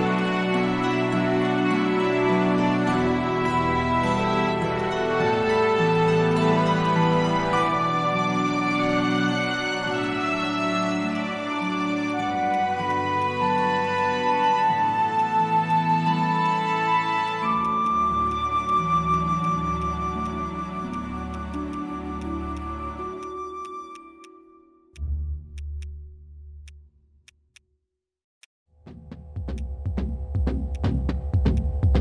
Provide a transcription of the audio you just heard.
(no speech)